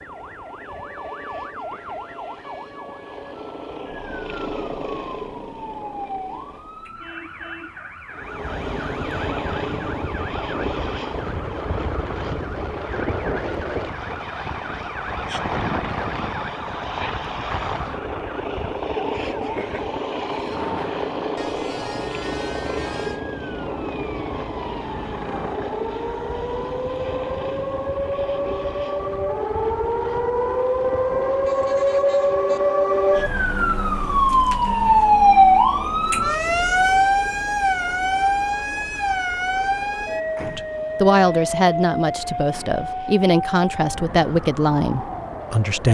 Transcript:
The Wilders had not much to boast of, even in contrast with that wicked line. Understand.